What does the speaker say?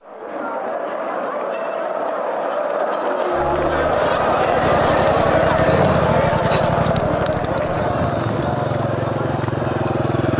(no speech)